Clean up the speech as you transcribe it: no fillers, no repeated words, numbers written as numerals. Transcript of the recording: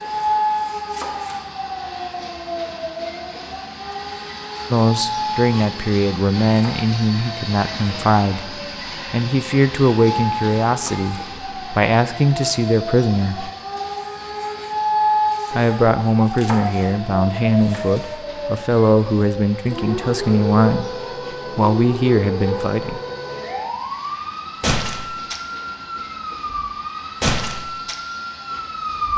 Laws during that period were men in whom he could not confide, and he feared to awaken curiosity by asking to see their prisoner. I have brought home a prisoner here, bound hand and foot, a fellow who has been drinking Tuscany wine, while we here have been fighting.